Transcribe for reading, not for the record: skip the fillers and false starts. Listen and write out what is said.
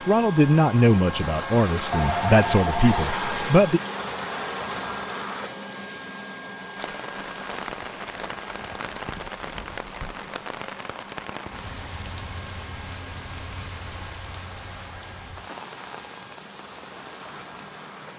Ronald did not know much about artists and that sort of people, but